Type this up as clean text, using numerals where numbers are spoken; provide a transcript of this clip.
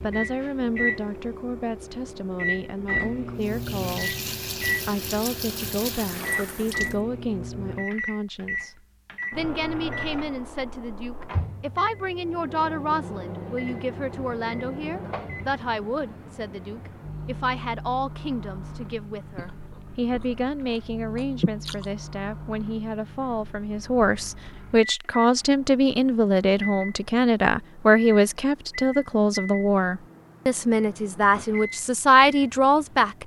But as I remembered Dr. Corbett's testimony and my own clear call, I felt that to go back would be to go against my own conscience. Then Ganymede came in and said to the Duke, "If I bring in your daughter Rosalind, will you give her to Orlando here?" "That I would," said the Duke, "if I had all kingdoms to give with her." He had begun making arrangements for this step when he had a fall from his horse, which caused him to be invalided home to Canada, where he was kept till the close of the war. This minute is that in which society draws back